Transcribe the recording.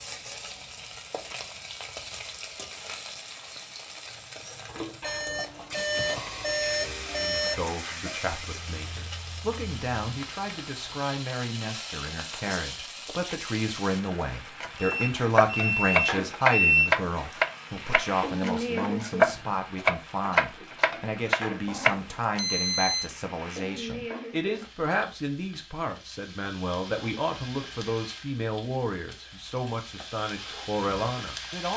the chaplet maker. Looking down, he tried to descry Mary Nestor in her carriage, but the trees were in the way, their interlocking branches hiding the girl. We'll put you off in the most lonesome spot we can find, and I guess you'll be some time getting back to civilization. It is perhaps in these parts, said Manuel, that we ought to look for those female warriors who so much astonished Orellana.